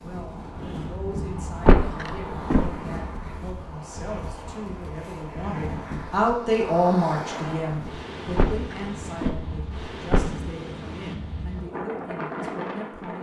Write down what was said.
well, those inside of you that help themselves too, wherever they wanted, out they all marched again, quickly and silently, just as they had come in, and the other inmates were in their